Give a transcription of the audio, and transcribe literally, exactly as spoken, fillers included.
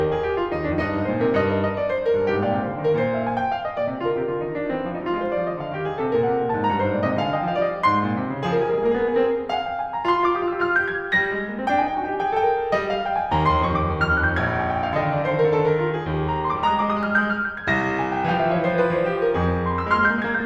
(no speech)